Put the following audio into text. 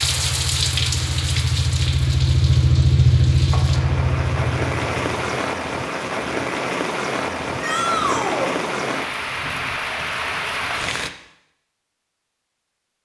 (no speech)